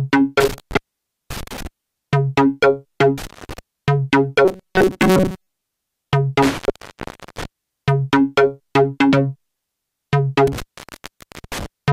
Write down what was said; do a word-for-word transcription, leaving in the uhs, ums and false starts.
(no speech)